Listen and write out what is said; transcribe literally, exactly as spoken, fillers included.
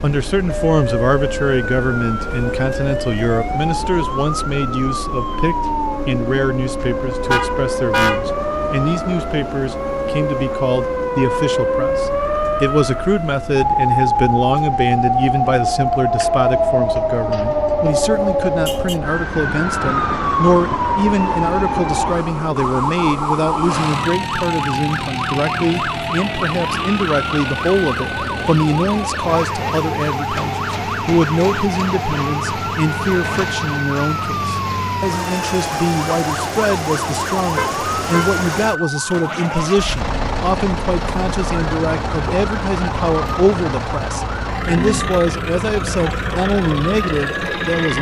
Under certain forms of arbitrary government in continental Europe, ministers once made use of picked and rare newspapers to express their views, and these newspapers came to be called the official press. It was a crude method and has been long abandoned even by the simpler despotic forms of government. But he certainly could not print an article against them, nor even an article describing how they were made without losing a great part of his income, directly and perhaps indirectly the whole of it, from the annoyance caused to other advertisers, who would note his independence and fear friction in their own case. As an interest being wider spread was the stronger, and what you got was a sort of imposition, often quite conscious and direct, of advertising power over the press. And this was, as I have said, not only negative, that was